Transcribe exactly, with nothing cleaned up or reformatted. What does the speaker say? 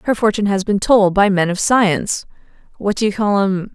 Her fortune has been told by men of science. What do you call them?